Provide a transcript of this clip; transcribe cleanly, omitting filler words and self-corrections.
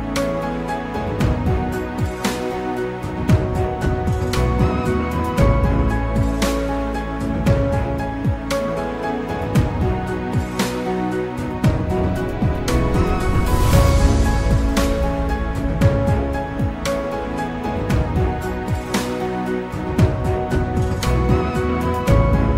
(no speech)